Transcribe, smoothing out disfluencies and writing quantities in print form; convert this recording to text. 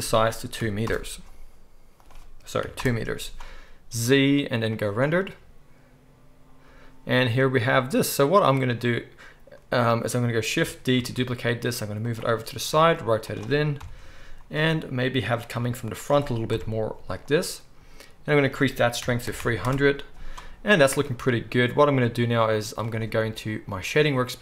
size to 2 meters. Sorry, 2 meters. Z and then go rendered. And here we have this. So what I'm going to do is I'm going to go Shift D to duplicate this. I'm going to move it over to the side, rotate it in, and maybe have it coming from the front a little bit more like this. And I'm going to increase that strength to 300. And that's looking pretty good. What I'm going to do now is I'm going to go into my shading workspace